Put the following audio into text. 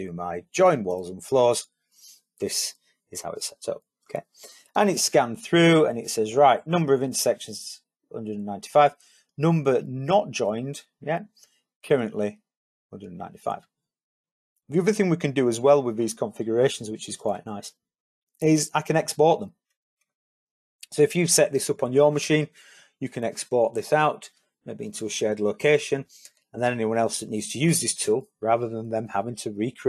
do my join walls and floors, this is how it's set up. Okay, and it's scanned through and it says, right, number of intersections 195, number not joined, yeah, currently 195. The other thing we can do as well with these configurations, which is quite nice, is I can export them. So if you set this up on your machine, you can export this out, maybe into a shared location, and then anyone else that needs to use this tool, rather than them having to recreate